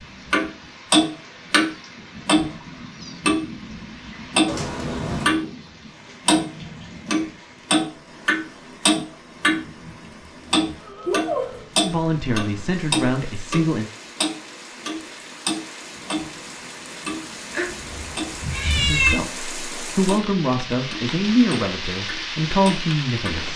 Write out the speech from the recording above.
Voluntarily centered around a single himself, who welcomed Rostov as a near relative and called him Nicholas.